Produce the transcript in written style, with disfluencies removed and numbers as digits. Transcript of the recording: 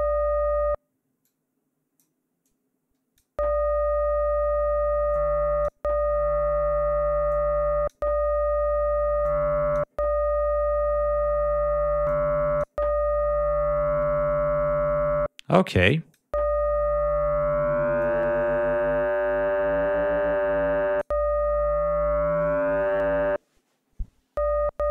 Okay.